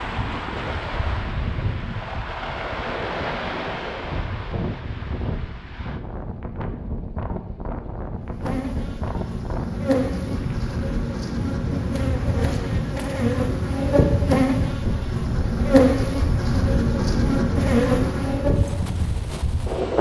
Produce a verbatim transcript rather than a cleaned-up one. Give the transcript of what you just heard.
(no speech)